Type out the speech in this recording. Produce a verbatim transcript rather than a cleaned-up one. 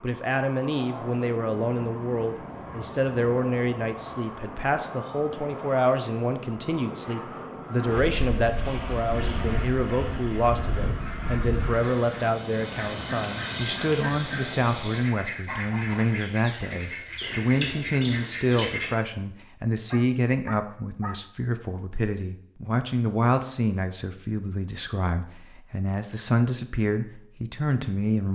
But if Adam and Eve, when they were alone in the world, instead of their ordinary night's sleep, had passed the whole twenty-four hours in one continued sleep, the duration of that twenty-four hours had been irrevocably lost to them, and been forever left out of their account of time. We stood on to the southward and westward during the remainder of that day, the wind continuing still to freshen, and the sea getting up with most fearful rapidity. Watching the wild scene I have so feebly described, and as the sun disappeared, he turned to me and